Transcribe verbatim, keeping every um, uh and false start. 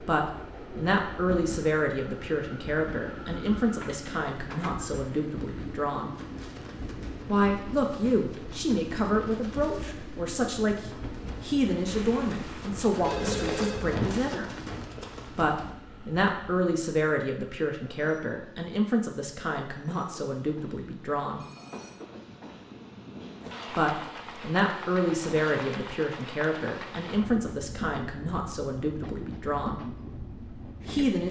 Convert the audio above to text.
But in that early severity of the Puritan character, an inference of this kind could not so indubitably be drawn. Why, look you, she may cover it with a brooch, or such like heathenish adornment, and so walk the streets as brave as ever. But in that early severity of the Puritan character, an inference of this kind could not so indubitably be drawn. But in that early severity of the Puritan character, an inference of this kind could not so indubitably be drawn. Heathenish